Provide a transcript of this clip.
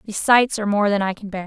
These sights are more than I can bear.